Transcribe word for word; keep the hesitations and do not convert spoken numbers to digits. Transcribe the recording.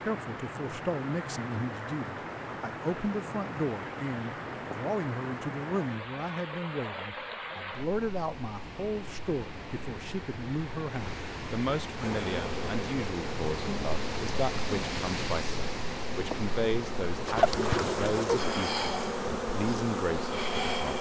Careful to forestall Nixon in his duty, I opened the front door and, drawing her into the room where I had been waiting, I blurted out my whole story before she could remove her hand. The most familiar and usual cause of love is that which comes by sight, which conveys those admirable rays of beauty and pleasing graces